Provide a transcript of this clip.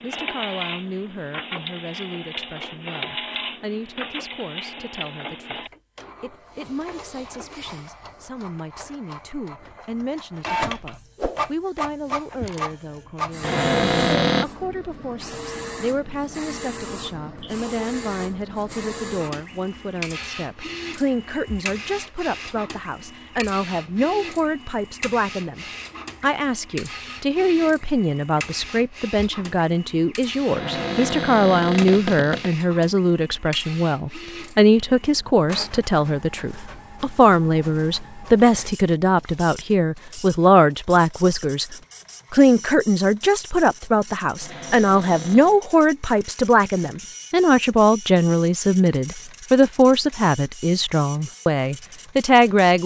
Mr. Carlyle knew her and her resolute expression well, and he took his course to tell her the truth. It might excite suspicions. Someone might see me, too, and mention it to papa. We will dine a little earlier, though, Cornelia. 6:15. They were passing a spectacle shop, and Madame Vine had halted at the door, one foot on its step. "Clean curtains are just put up throughout the house, and I'll have no horrid pipes to blacken them. I ask you to hear your opinion about the scrape the bench have got into is yours." Mr. Carlyle knew her and her resolute expression well, and he took his course to tell her the truth. "Farm labourers, the best he could adopt about here, with large black whiskers. Clean curtains are just put up throughout the house, and I'll have no horrid pipes to blacken them." And Archibald generally submitted, for the force of habit is strong. The tag rag